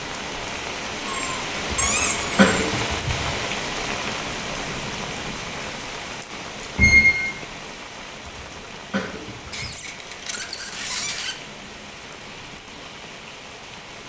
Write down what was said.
(no speech)